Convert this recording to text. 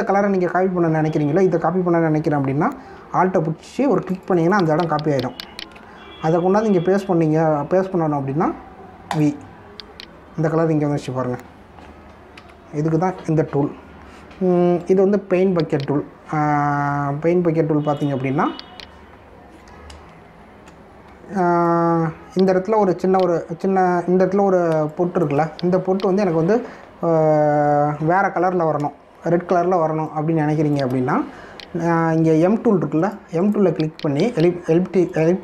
கலரை நீங்கள் காப்பி பண்ண நினைக்கிறீங்களோ, இதை காப்பி பண்ண நினைக்கிறேன் அப்படின்னா ஆல்ட்டை பிடிச்சி ஒரு கிளிக் பண்ணிங்கன்னா அந்த இடம் காப்பி ஆகிடும். அதை கொண்டாந்து இங்கே பேஸ்ட் பண்ணணும் அப்படின்னா வி, இந்த கலர் இங்கே வந்துச்சு பாருங்கள். இதுக்கு தான் இந்த டூல். இது வந்து paint bucket tool. Paint bucket tool பார்த்திங்க அப்படின்னா இந்த இடத்துல ஒரு சின்ன இந்த இடத்துல ஒரு பொட்டு இருக்குல்ல, இந்த பொட்டு வந்து எனக்கு வந்து வேறு கலரில் வரணும், ரெட் கலரில் வரணும் அப்படின்னு நினைக்கிறீங்க அப்படின்னா இங்கே எம் டூல் இருக்குல்ல, எம் டூலில் கிளிக் பண்ணி